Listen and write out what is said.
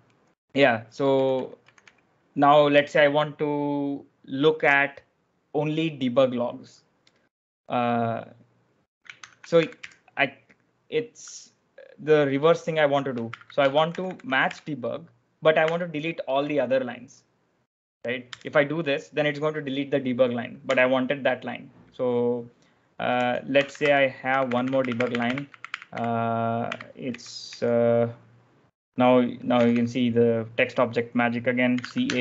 Yeah, so now let's say I want to look at only debug logs. So it's the reverse thing I want to do. So I want to match debug, but I want to delete all the other lines, right? If I do this, then it's going to delete the debug line, but I wanted that line. So let's say I have one more debug line. It's now you can see the text object magic again, CA.